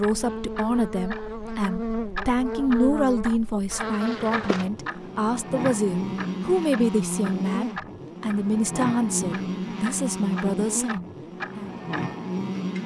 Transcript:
rose up to honor them, and, thanking Nur al-Din for his fine compliment, asked the Wazir, "Who may be this young man?" And the minister answered, "This is my brother's son."